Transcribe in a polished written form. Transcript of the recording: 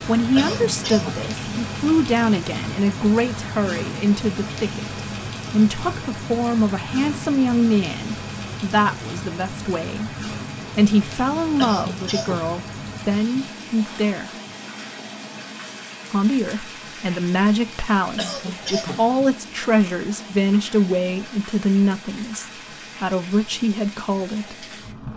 When he understood this, he flew down again in a great hurry into the thicket, and took the form of a handsome young man. That was the best way, and he fell in love with the girl then and there. On the earth, and the magic palace with all its treasures vanished away into the nothingness out of which he had called it.